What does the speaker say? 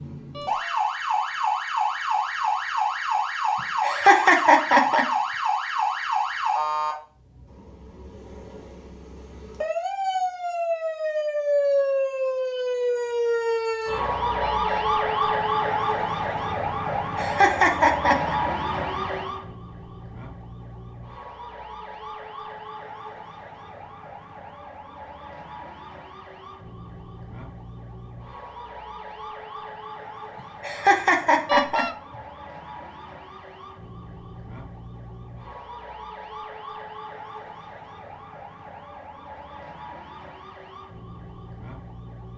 (no speech)